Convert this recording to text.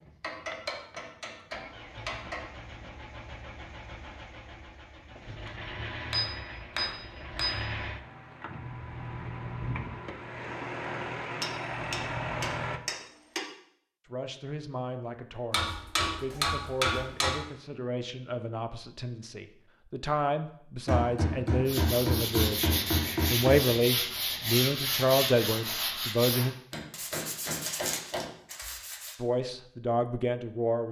Rushed through his mind like a torrent, sweeping before him every consideration of an opposite tendency. The time, besides, admitted no deliberation. In Waverley, kneeling to Charles Edward, devoted his voice, the dog began to roar